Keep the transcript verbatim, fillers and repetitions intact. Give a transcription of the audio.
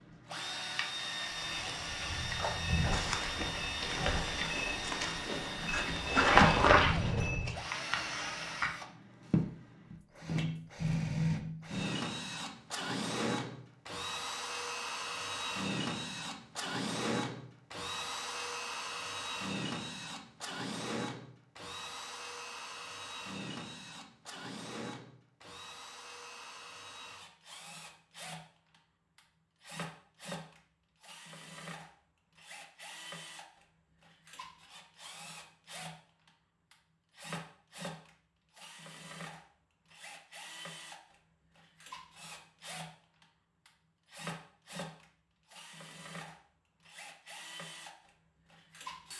(no speech)